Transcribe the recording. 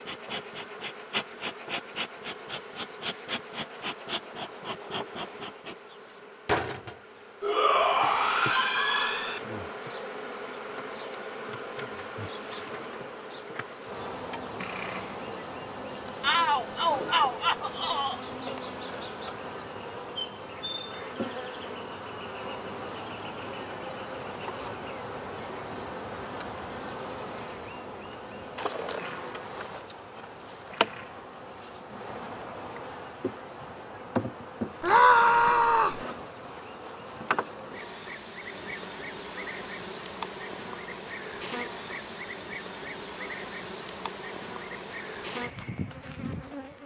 (no speech)